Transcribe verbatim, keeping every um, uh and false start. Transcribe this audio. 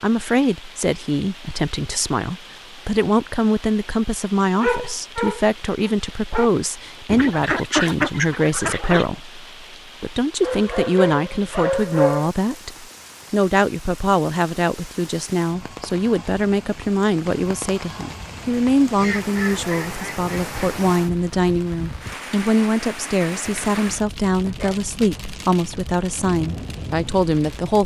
"I'm afraid," said he, attempting to smile, "but it won't come within the compass of my office to effect or even to propose any radical change in Her Grace's apparel. But don't you think that you and I can afford to ignore all that? No doubt your papa will have it out with you just now, so you would better make up your mind what you will say to him." He remained longer than usual with his bottle of port wine in the dining room, and when he went upstairs he sat himself down and fell asleep, almost without a sign. I told him that the whole